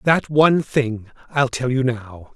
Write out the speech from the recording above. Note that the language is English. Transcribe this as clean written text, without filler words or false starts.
That one thing I'll tell you now.